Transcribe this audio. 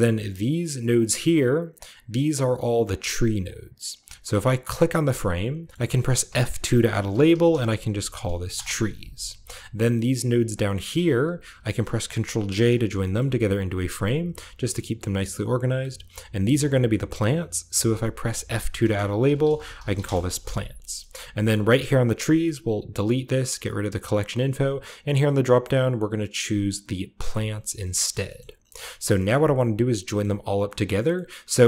Then these nodes here, these are all the tree nodes. So if I click on the frame, I can press F2 to add a label, and I can just call this trees. Then these nodes down here, I can press Ctrl-J to join them together into a frame, just to keep them nicely organized. And these are going to be the plants, so if I press F2 to add a label, I can call this plants. And then right here on the trees, we'll delete this, get rid of the collection info, and here on the dropdown, we're going to choose the plants instead. So now what I want to do is join them all up together. So